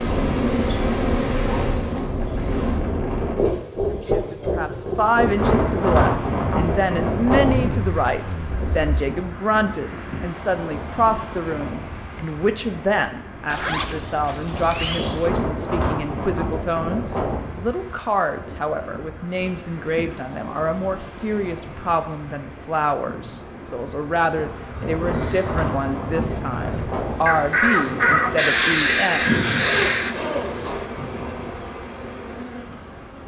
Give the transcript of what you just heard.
Shift perhaps 5 inches to the left, and then as many to the right. Then Jacob grunted and suddenly crossed the room. "And which of them?" asked Mr. Salvin, dropping his voice and speaking in quizzical tones. The little cards, however, with names engraved on them, are a more serious problem than the flowers. Those, or rather, they were different ones this time. R-B instead of E-N.